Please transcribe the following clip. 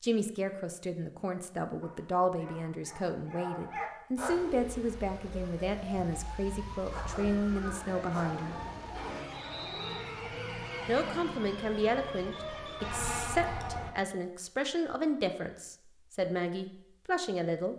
Jimmy Scarecrow stood in the corn stubble with the doll baby under his coat and waited, and soon Betsy was back again with Aunt Hannah's crazy quilt trailing in the snow behind her. No compliment can be eloquent except as an expression of indifference, said Maggie, flushing a little.